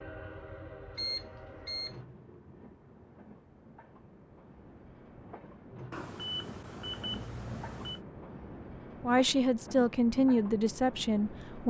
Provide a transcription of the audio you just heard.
Why she had still continued the deception